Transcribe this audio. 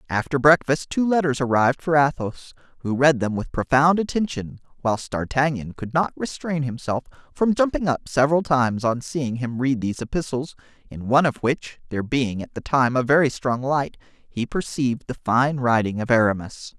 After breakfast, 2 letters arrived for Athos, who read them with profound attention, whilst D'Artagnan could not restrain himself from jumping up several times on seeing him read these epistles, in one of which, there being at the time a very strong light, he perceived the fine writing of Aramis.